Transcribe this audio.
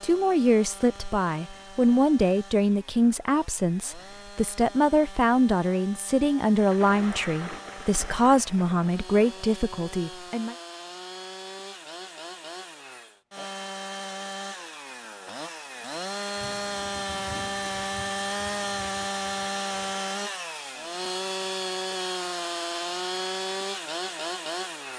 2 more years slipped by, when one day during the king's absence, the stepmother found Dadarin sitting under a lime tree. This caused Muhammad great difficulty, and